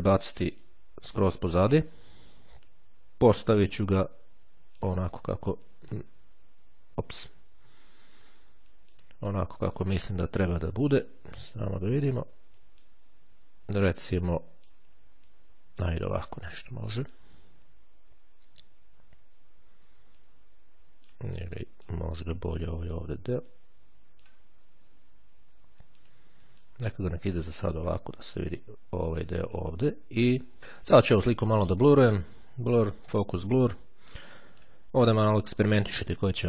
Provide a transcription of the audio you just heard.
baciti skroz pozadi. Postavit ću ga onako kako mislim da treba da bude. Samo da vidimo. Recimo, ajde ovako nešto može. Ili možda bolje ovdje deo. Neka ga nek ide za sad ovako da se vidi ovaj deo ovdje. I sada ću ovu sliku malo da blurujem. Blur, focus blur. Ovdje malo eksperimentišite koje će